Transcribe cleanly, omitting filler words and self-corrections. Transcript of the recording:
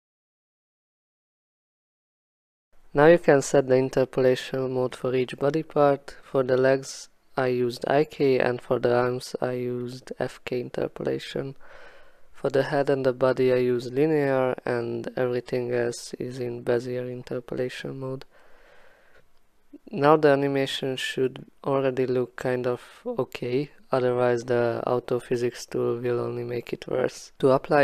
Now you can set the interpolation mode for each body part. For the legs I used IK, and for the arms I used FK interpolation. For the head and the body I use linear, and everything else is in Bezier interpolation mode. Now the animation should already look kind of okay, otherwise the AutoPhysics tool will only make it worse. To apply